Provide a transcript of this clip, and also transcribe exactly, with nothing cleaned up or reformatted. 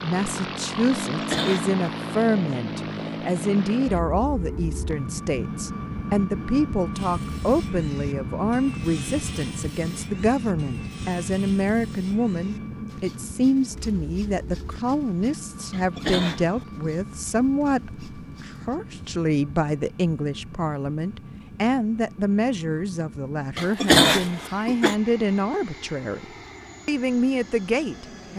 Massachusetts is in a ferment, as indeed are all the eastern states, and the people talk openly of armed resistance against the government. As an American woman, it seems to me that the colonists have been dealt with somewhat harshly by the English Parliament, and that the measures of the latter have been high-handed and arbitrary, leaving me at the gate